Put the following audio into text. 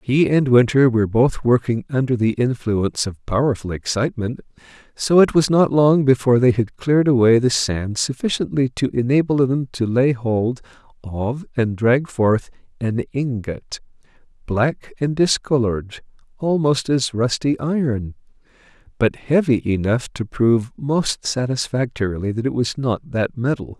He and Winter were both working under the influence of powerful excitement, so it was not long before they had cleared away the sand sufficiently to enable them to lay hold of and drag forth an ingot, black and discoloured, almost as rusty iron, but heavy enough to prove most satisfactorily that it was not that metal.